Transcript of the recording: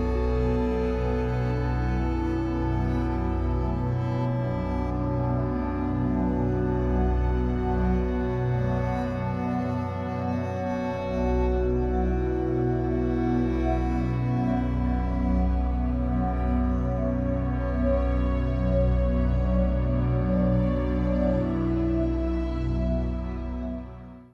(no speech)